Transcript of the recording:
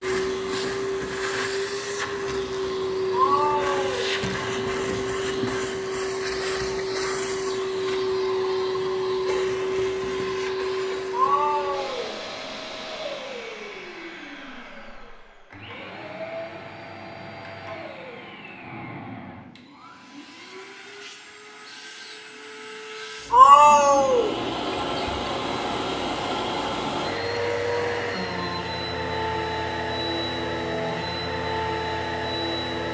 (no speech)